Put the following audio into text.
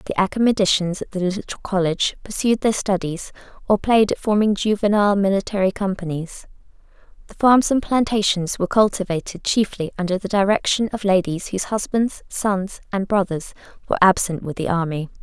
The academicians at the little college pursued their studies or played at forming juvenile military companies. The farms and plantations were cultivated chiefly under the direction of ladies whose husbands, sons, and brothers were absent with the army.